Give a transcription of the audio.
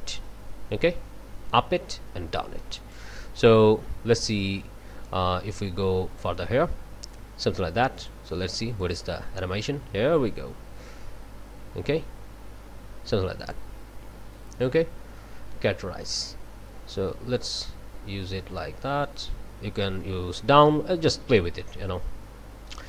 okay, up it and down it. So let's see if we go further here, something like that. So let's see what is the animation. Here we go. Okay, something like that. Okay, categorize. So let's use it like that. You can use down, just play with it, you know.